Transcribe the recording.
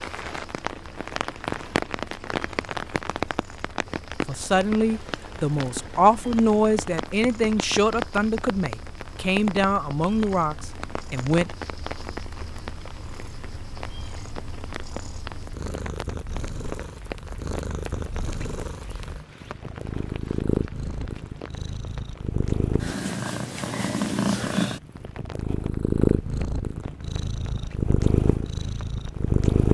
For suddenly, the most awful noise that anything short of thunder could make came down among the rocks and went.